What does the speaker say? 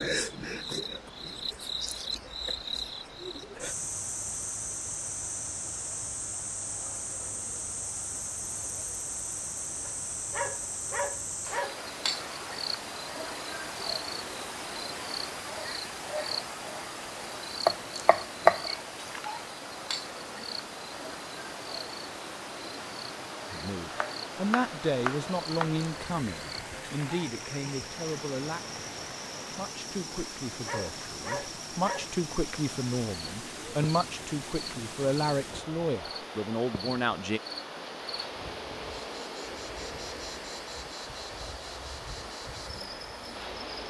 And that day was not long in coming. Indeed, it came with terrible alacrity, much too quickly for Gertrude, much too quickly for Norman, and much too quickly for Alaric's lawyer. With an old worn-out